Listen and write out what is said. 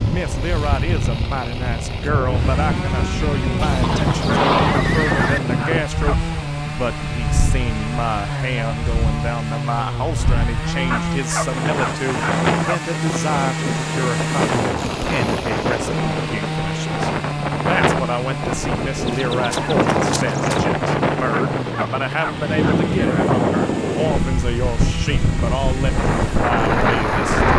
Miss Learrod is a mighty nice girl, but I can assure you my intentions are even further than the gastro. But he's seen my hand going down to my holster, and he changed his similitude and the desire to procure a copy of the pancake recipe for King Finishes. That's what I went to see Miss Learrod for instead, Chips Bird, but I haven't been able to get it from her. Orphans are your sheep, but I'll let them fly away this time.